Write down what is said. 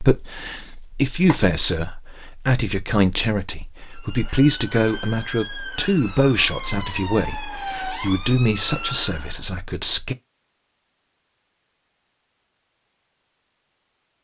But if you, fair sir, out of your kind charity, would be pleased to go a matter of 2 bow shots out of your way, you would do me such a service as I could skip.